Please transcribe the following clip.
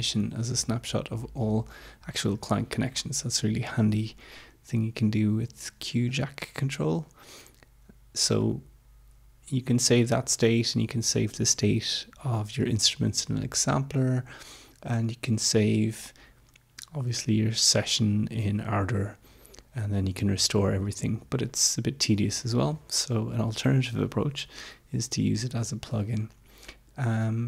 as a snapshot of all actual client connections. That's a really handy thing you can do with QJack control. So you can save that state, and you can save the state of your instruments in an exampler, and you can save obviously your session in Ardor, and then you can restore everything, but it's a bit tedious as well. So an alternative approach is to use it as a plugin.